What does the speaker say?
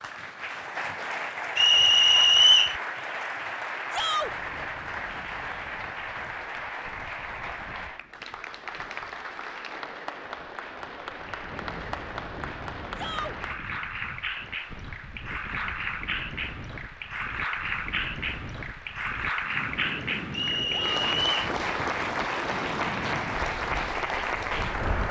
(no speech)